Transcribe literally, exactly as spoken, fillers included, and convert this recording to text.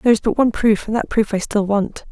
There's but one proof, and that proof I still want.